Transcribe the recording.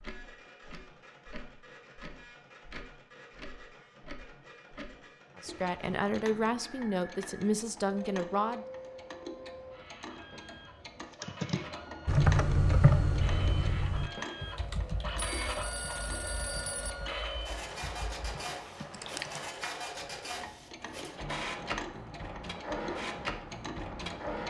Muskrat and uttered a rasping note that sent Mrs. Duncan a rod.